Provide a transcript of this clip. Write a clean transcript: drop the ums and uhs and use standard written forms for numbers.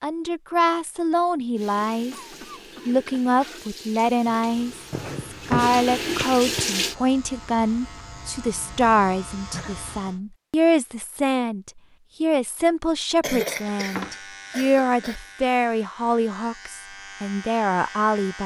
Under grass alone he lies, looking up with leaden eyes, scarlet coat and pointed gun, to the stars and to the sun. Here is the sand, here is simple shepherd's land. Here are the fairy hollyhocks, and there are Ollie